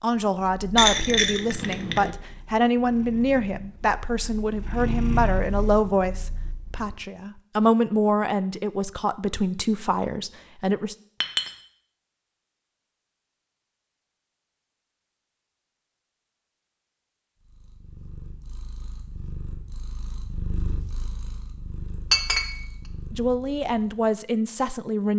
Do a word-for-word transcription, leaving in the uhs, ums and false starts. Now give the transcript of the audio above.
Enjolras did not appear to be listening, but had anyone been near him, that person would have heard him mutter in a low voice, "Patria." A moment more, and it was caught between two fires, and it gradually and was incessantly renewed.